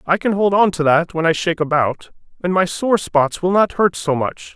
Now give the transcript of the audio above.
I can hold on to that when I shake about, and my sore spots will not hurt so much.